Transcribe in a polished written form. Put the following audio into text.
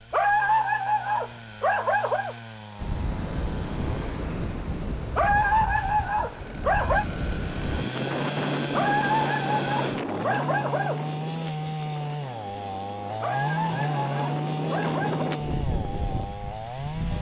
(no speech)